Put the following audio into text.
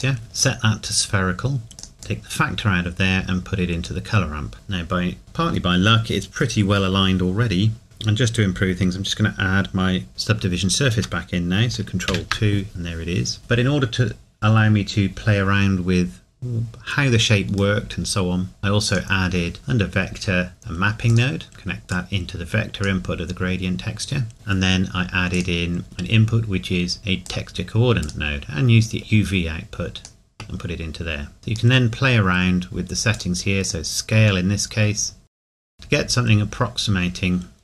Yeah, set that to spherical. Take the factor out of there and put it into the colour ramp. Now, partly by luck, it's pretty well aligned already. And just to improve things, I'm just going to add my subdivision surface back in now. So Control 2, and there it is. But in order to allow me to play around with how the shape worked and so on, I also added under Vector a mapping node. Connect that into the vector input of the gradient texture. And then I added in an input which is a texture coordinate node and use the UV output and put it into there. So you can then play around with the settings here. So scale in this case to get something approximating